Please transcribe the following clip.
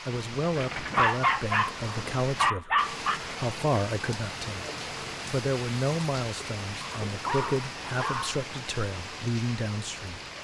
I was well up the left bank of the Cowlitz River. How far, I could not tell, for there were no milestones on the crooked, half-obstructed trail leading downstream.